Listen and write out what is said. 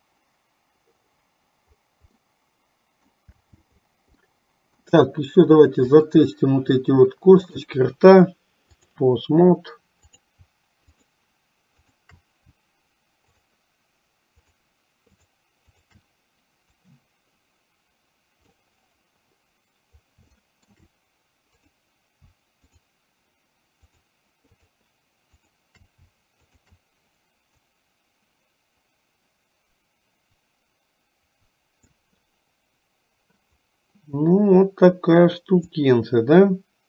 Так, еще давайте затестим вот эти вот косточки рта. Постмод. Ну, вот такая штукенция, да?